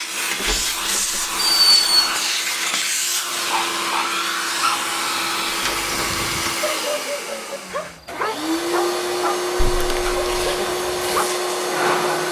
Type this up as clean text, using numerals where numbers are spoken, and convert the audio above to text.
(no speech)